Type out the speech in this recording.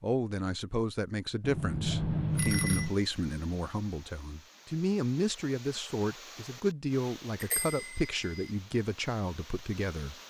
Oh, then I suppose that makes a difference, came from the policeman in a more humble tone. To me, a mystery of this sort is a good deal like a cut-up picture that you give a child to put together.